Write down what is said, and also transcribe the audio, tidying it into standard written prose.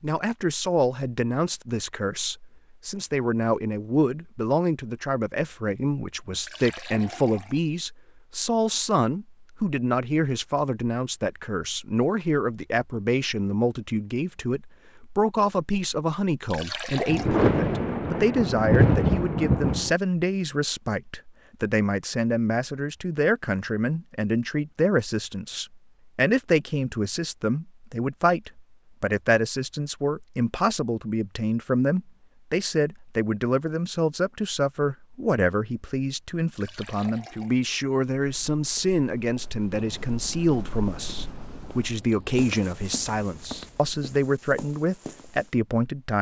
Now after Saul had denounced this curse, since they were now in a wood belonging to the tribe of Ephraim, which was thick and full of bees, Saul's son, who did not hear his father denounce that curse, nor hear of the approbation the multitude gave to it, broke off a piece of a honeycomb, and ate part of it. But they desired that he would give them 7 days' respite, that they might send ambassadors to their countrymen, and entreat their assistance. And if they came to assist them, they would fight. But if that assistance were impossible to be obtained from them, they said they would deliver themselves up to suffer whatever he pleased to inflict upon them. To be sure there is some sin against him that is concealed from us, which is the occasion of his silence. Losses they were threatened with at the appointed time.